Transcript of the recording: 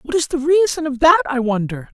What is the reason of that, I wonder?